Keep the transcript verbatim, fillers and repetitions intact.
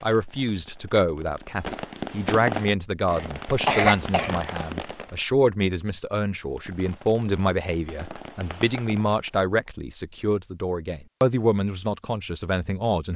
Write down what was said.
I refused to go without Cathy. He dragged me into the garden, pushed the lantern into my hand, assured me that Mister Earnshaw should be informed of my behaviour, and bidding me march directly, secured the door again. The worthy woman was not conscious of anything odd in